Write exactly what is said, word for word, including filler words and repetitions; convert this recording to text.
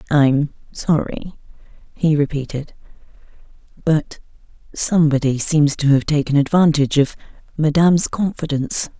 "I'm sorry," he repeated. "But somebody seems to have taken advantage of Madame's confidence